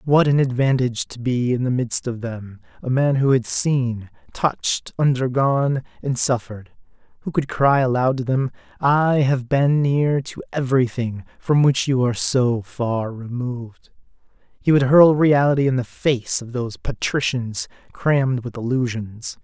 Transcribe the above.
What an advantage to be in the midst of them, a man who had seen, touched, undergone, and suffered, who could cry aloud to them, "I have been near to everything from which you are so far removed." He would hurl reality in the face of those patricians crammed with illusions.